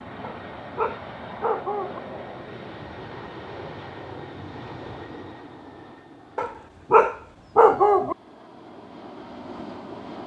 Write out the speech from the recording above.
(no speech)